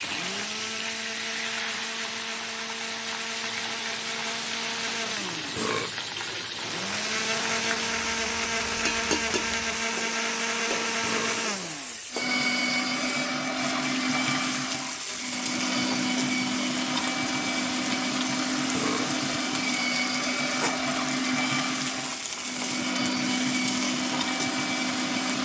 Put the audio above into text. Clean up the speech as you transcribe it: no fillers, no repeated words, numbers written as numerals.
(no speech)